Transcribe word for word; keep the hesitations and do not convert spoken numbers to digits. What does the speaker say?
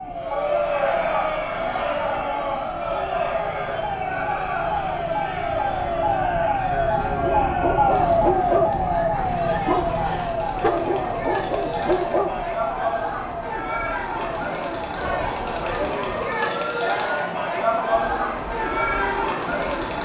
(no speech)